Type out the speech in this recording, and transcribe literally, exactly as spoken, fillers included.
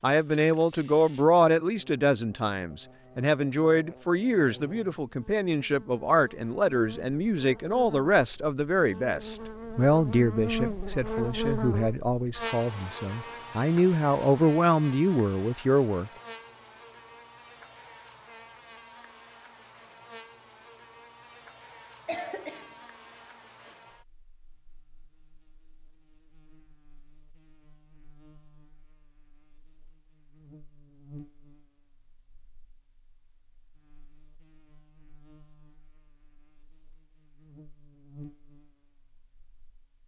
I have been able to go abroad at least a dozen times, and have enjoyed for years the beautiful companionship of art and letters and music and all the rest of the very best." "Well, dear Bishop," said Felicia, who had always called him so, "I knew how overwhelmed you were with your work.